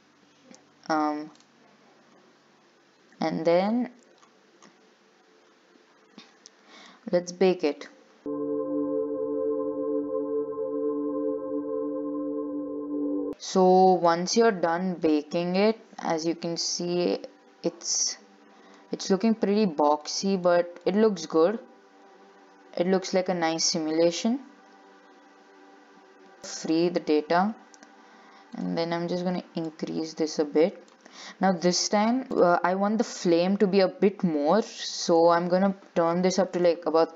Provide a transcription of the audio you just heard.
and then let's bake it. So once you're done baking it, as you can see, it's looking pretty boxy, but it looks good. It looks like a nice simulation. Free the data, and then I'm just going to increase this a bit. Now this time I want the flame to be a bit more, so I'm going to turn this up to like about